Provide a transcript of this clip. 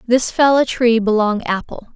This fella tree belong apple.